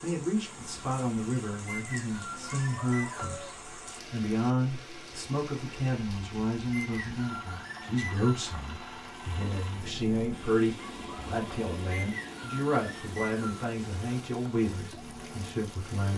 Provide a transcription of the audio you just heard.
They had reached the spot on the river where even Sing heard first, and beyond, the smoke of the cabin was rising above the gunfire. She's gross, son. Yeah, she ain't pretty. I'd kill a man. You're right for blabbing things that ain't your business. He shook with laughter.